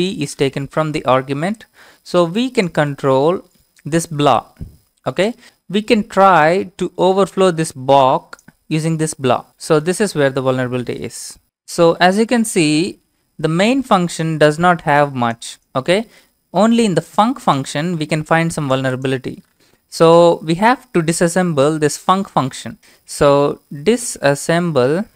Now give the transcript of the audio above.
is taken from the argument, so we can control this block. Okay, we can try to overflow this block using this block. So this is where the vulnerability is. So as you can see, the main function does not have much. Okay, only in the func function we can find some vulnerability. So we have to disassemble this func function. So disassemble